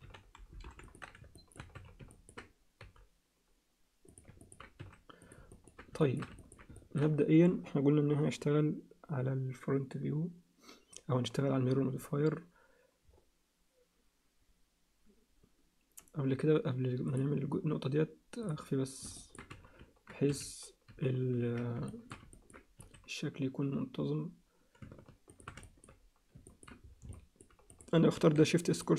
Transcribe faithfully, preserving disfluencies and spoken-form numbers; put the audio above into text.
طيب مبدئيا احنا قلنا ان احنا هنشتغل على الفرونت فيو او هنشتغل على الميرور موديفاير. قبل كده قبل ما نعمل النقطة ديت اخفي بس بحيث الشكل يكون منتظم. انا اختار ده شيفت سكرول